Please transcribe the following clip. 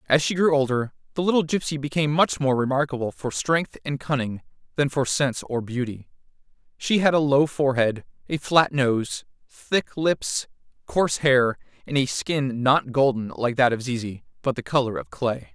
As she grew older, the little gypsy became much more remarkable for strength and cunning than for sense or beauty. She had a low forehead, a flat nose, thick lips, coarse hair, and a skin not golden like that of Zizi, but the color of clay.